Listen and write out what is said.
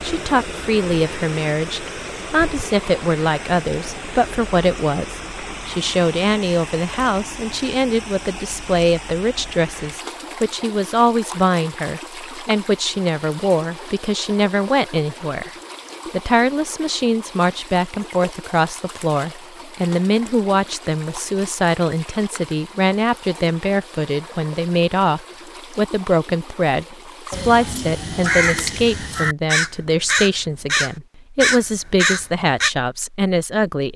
She talked freely of her marriage, not as if it were like others, but for what it was. She showed Annie over the house, and she ended with a display of the rich dresses which he was always buying her, and which she never wore, because she never went anywhere. The tireless machines marched back and forth across the floor, and the men who watched them with suicidal intensity ran after them barefooted when they made off with a broken thread, spliced it, and then escaped from them to their stations again. It was as big as the hat shops, and as ugly